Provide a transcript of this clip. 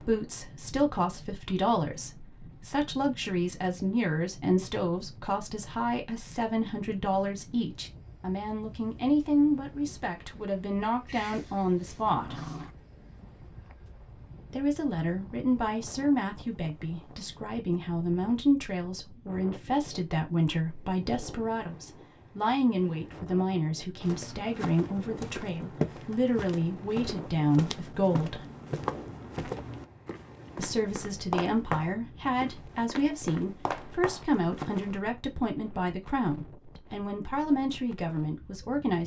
Boots still cost $50. Such luxuries as mirrors and stoves cost as high as $700 each. A man looking anything but respect would have been knocked down on the spot. There is a letter written by Sir Matthew Begbie describing how the mountain trails were infested that winter by desperadoes, lying in wait for the miners who came staggering over the trail, literally weighted down with gold. The services to the Empire had, as we have seen, first come out under direct appointment by the Crown, and when parliamentary government was organized